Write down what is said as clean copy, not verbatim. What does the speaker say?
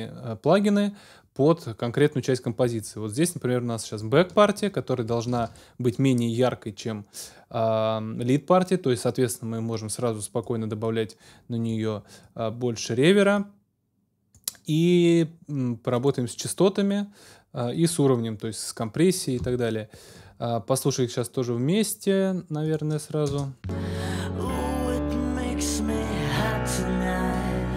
плагины под конкретную часть композиции. Вот здесь, например, у нас сейчас бэк-партия, которая должна быть менее яркой, чем лид-партия, то есть, соответственно, мы можем сразу спокойно добавлять на нее больше ревера. И поработаем с частотами и с уровнем, то есть с компрессией и так далее. Послушай их сейчас тоже вместе, наверное, сразу.